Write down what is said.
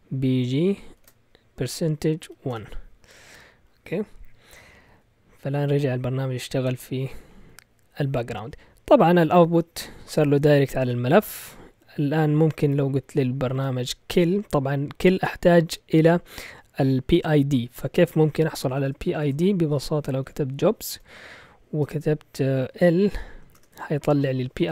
bg %1. اوكي، فالآن رجع البرنامج يشتغل في الباك جراوند. طبعا الاوتبوت صار له دايركت على الملف. الآن ممكن لو قلت للبرنامج kill، طبعا kill احتاج الى PID، فكيف ممكن احصل على PID؟ ببساطة لو كتبت jobs وكتبت L هيطلع لي PID